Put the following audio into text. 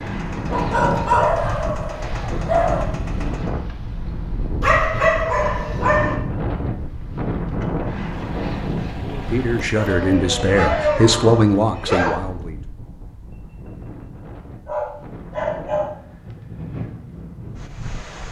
Peter shuddered in despair, his flowing locks and wildly.